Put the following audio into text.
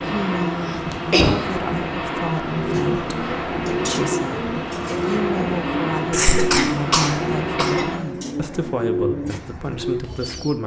Justifiable as the punishment of the schoolmaster.